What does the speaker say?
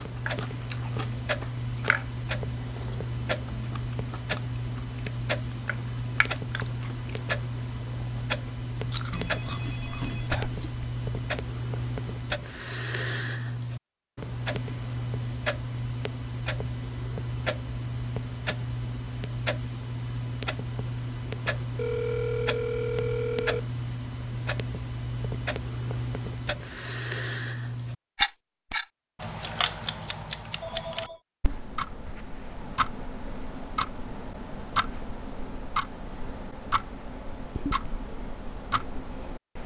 (no speech)